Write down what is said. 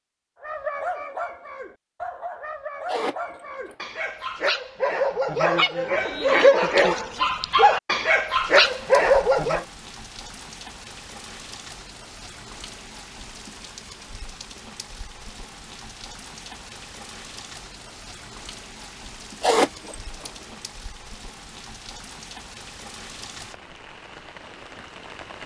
(no speech)